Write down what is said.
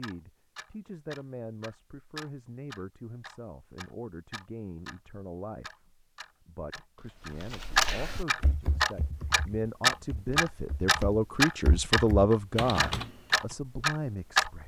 Indeed, teaches that a man must prefer his neighbor to himself in order to gain eternal life. But Christianity also teaches that men ought to benefit their fellow creatures for the love of God, a sublime expression